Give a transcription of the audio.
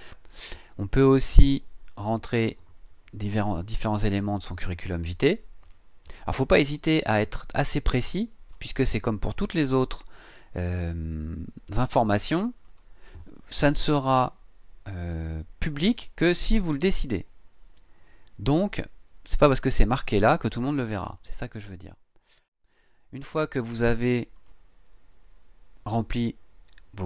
On peut aussi rentrer différents éléments de son curriculum vitae. Alors, il ne faut pas hésiter à être assez précis, puisque c'est comme pour toutes les autres informations, ça ne sera public que si vous le décidez. Donc, c'est pas parce que c'est marqué là que tout le monde le verra. C'est ça que je veux dire. Une fois que vous avez rempli